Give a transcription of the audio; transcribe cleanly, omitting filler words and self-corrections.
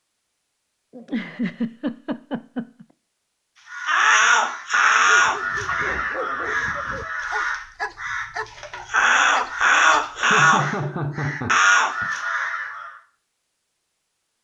(no speech)